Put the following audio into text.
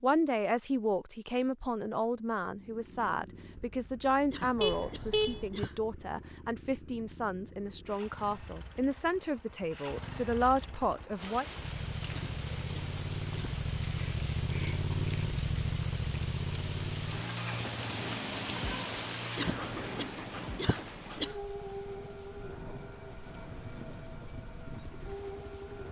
One day as he walked, he came upon an old man who was sad because the giant Ameraunt was keeping his daughter and 15 sons in a strong castle. In the center of the table stood a large pot of white.